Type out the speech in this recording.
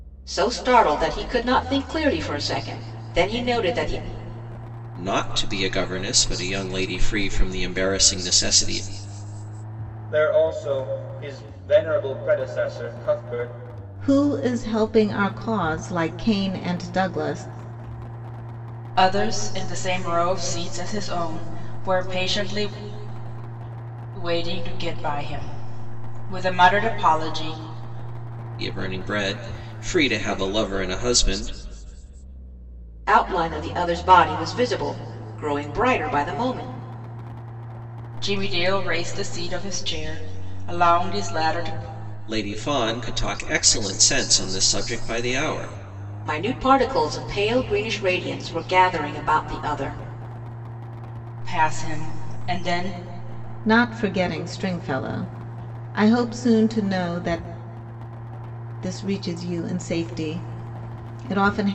so startled that he could not think clearly for a second. Then he noted that he not to be a governess, but a young lady free from the embarrassing necessity. There also his venerable predecessor, Cuthbert, who is helping our cause like Cain and Douglas. Others in the same row of seats as his own were patiently waiting to get by him. With a muttered apology, of earning bread, free to have a lover and a husband. Outline of the other's body was visible, growing brighter by the moment. Jimmie Dale raised the seat of his chair, allowing his latter to... Lady Fawn could talk excellent sense on this subject by the hour. Minute particles of pale greenish radiance were gathering about the other. Pass him, and then... Not forgetting Stringfellow, I hope soon to know that this reaches you in safety. It often